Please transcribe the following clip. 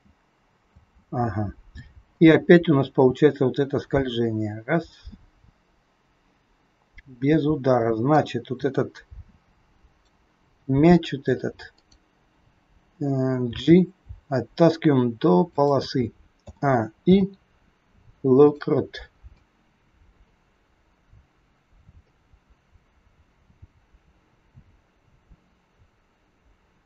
Ага. И опять у нас получается вот это скольжение. Раз. Без удара. Значит, вот этот мяч, вот этот G оттаскиваем до полосы. И локрот.